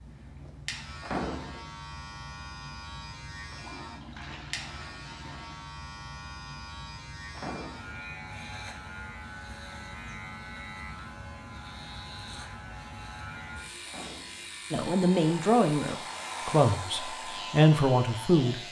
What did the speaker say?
No, in the main drawing room. Clothes. And for want of food,